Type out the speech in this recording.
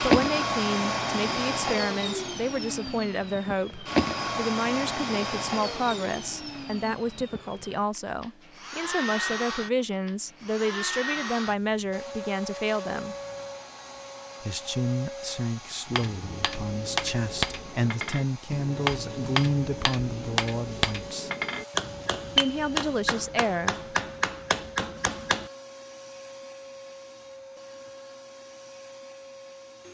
But when they came to make the experiments, they were disappointed of their hope, for the miners could make but small progress, and that with difficulty also, insomuch that their provisions, though they distributed them by measure, began to fail them. His chin sank slowly upon his chest, and the 10 candles gleamed upon the broad pipes. He inhaled the delicious air.